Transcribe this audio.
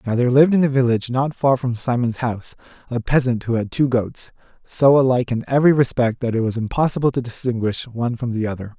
Now there lived in the village not far from Simon's house a peasant who had 2 goats, so alike in every respect that it was impossible to distinguish one from the other.